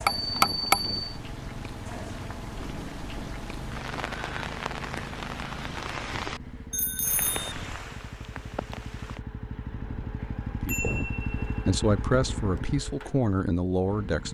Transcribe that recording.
And so I pressed for a peaceful corner in the lower deck.